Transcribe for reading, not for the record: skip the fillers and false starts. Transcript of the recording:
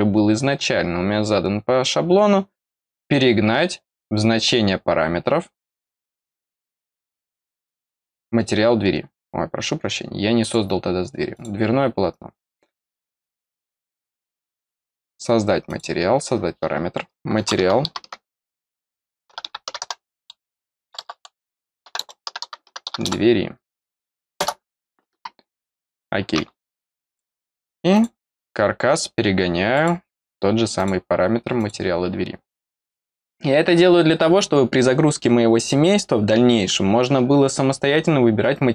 был изначально у меня задан по шаблону, перегнать в значение параметров материал двери. Ой, прошу прощения, я не создал тогда с дверью. Дверное полотно. Создать материал, создать параметр. Материал. Двери. Окей. И каркас перегоняю тот же самый параметр материала двери. Я это делаю для того, чтобы при загрузке моего семейства в дальнейшем можно было самостоятельно выбирать материал